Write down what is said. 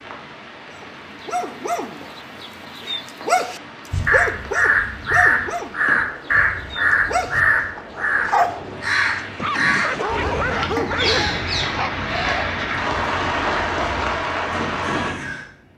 (no speech)